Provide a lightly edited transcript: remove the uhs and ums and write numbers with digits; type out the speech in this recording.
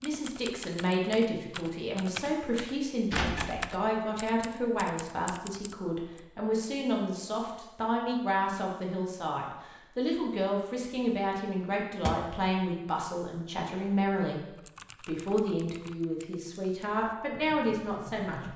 Mrs. Dixon made no difficulty, and was so profuse in thanks that Guy got out of her way as fast as he could, and was soon on the soft thymy grass of the hill side, the little girl frisking about him in great delight, playing with Bustle and chattering merrily. Before the interview with his sweetheart, but now it is not so much